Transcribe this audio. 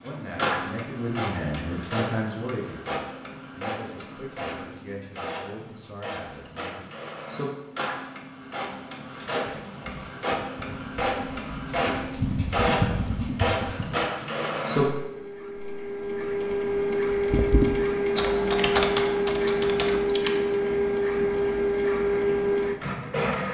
One now, make it with your hand, and sometimes wait. Make it as quickly as you get to the old sorry habit. So,